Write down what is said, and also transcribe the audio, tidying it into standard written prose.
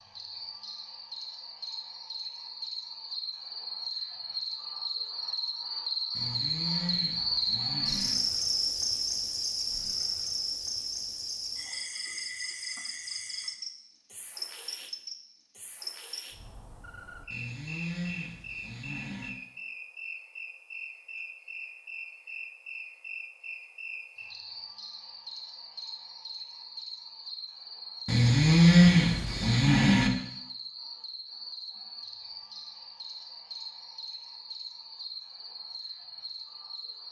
(no speech)